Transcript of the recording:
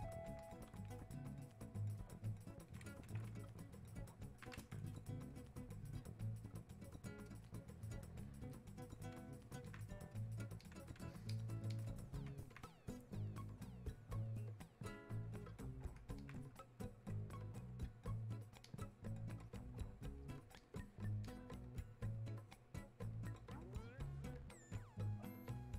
(no speech)